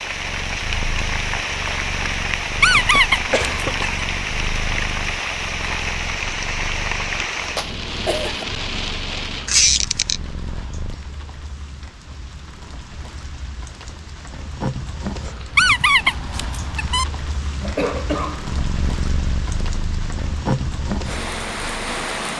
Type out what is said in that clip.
(no speech)